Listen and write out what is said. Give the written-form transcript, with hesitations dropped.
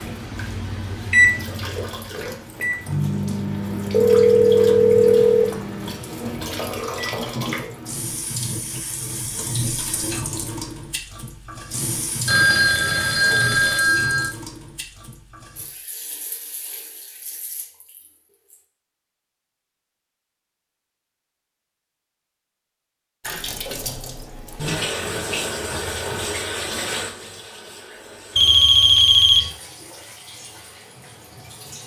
(no speech)